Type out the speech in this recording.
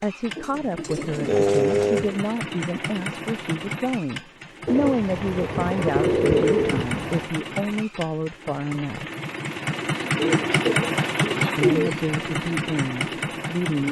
As he caught up with her again, she did not even ask where she was going, knowing that he would find out in due time if he only followed far enough. Then the gate would be in, leading